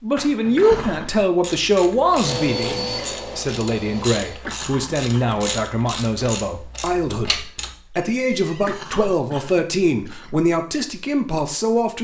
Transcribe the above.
"But even you can't tell what the show was, Bibi," said the lady in grey, who was standing now at Dr. Martineau's elbow. "Childhood. At the age of about 12 or 13, when the artistic impulse so often